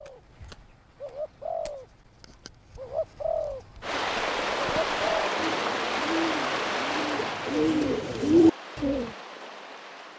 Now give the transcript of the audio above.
(no speech)